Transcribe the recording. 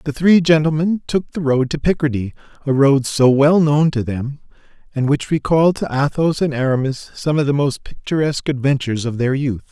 The three gentlemen took the road to Picardy, a road so well known to them, and which recalled to Athos and Aramis some of the most picturesque adventures of their youth.